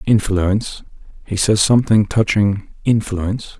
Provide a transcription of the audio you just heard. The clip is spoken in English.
influence. He says something touching influence.